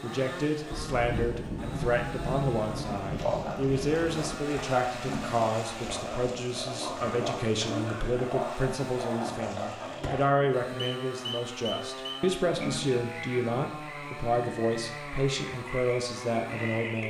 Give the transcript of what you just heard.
Rejected, slandered, and threatened upon the one side, he was irresistibly attracted to the cause which the prejudices of education and the political principles of his family had already recommended as the most just. You express, monsieur, do you not? Replied the voice, patient and querulous as that of an old man.